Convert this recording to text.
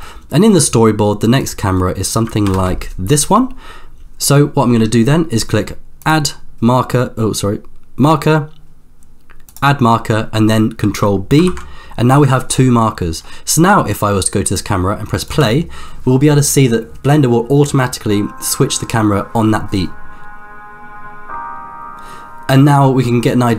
And in the storyboard, the next camera is something like this one. So what I'm going to do then is click add marker, add marker, and then Control B. And now we have 2 markers. So now if I was to go to this camera and press play, we'll be able to see that Blender will automatically switch the camera on that beat. And now we can get an idea